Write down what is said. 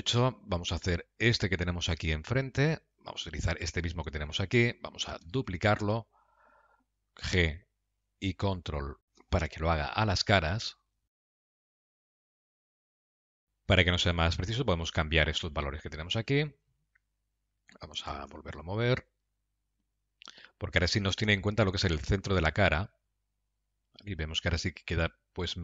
hecho, vamos a hacer este que tenemos aquí enfrente. Vamos a utilizar este mismo que tenemos aquí. Vamos a duplicarlo. G y control para que lo haga a las caras. Para que no sea más preciso, podemos cambiar estos valores que tenemos aquí. Vamos a volverlo a mover. Porque ahora sí nos tiene en cuenta lo que es el centro de la cara. Y vemos que ahora sí que queda pues